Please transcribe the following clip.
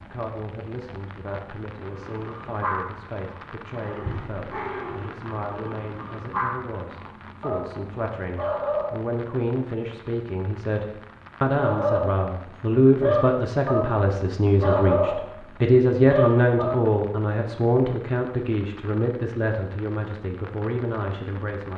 Cardinal had listened without committing a single fibre of his faith, betraying what he felt, and his smile remained as it never was, false and flattering. And when the Queen finished speaking, he said, "Madame," said Raoul, "the Louvre is but the second palace this news has reached. It is as yet unknown to all, and I have sworn to the Count de Guiche to remit this letter to your Majesty before even I should embrace my